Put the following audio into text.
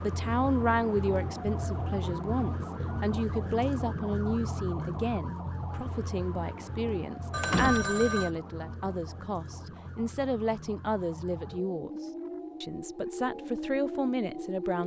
The town rang with your expensive pleasures once, and you could blaze up on a new scene again, profiting by experience and living a little at others' cost, instead of letting others live at yours. But sat for 3 or 4 minutes in a brown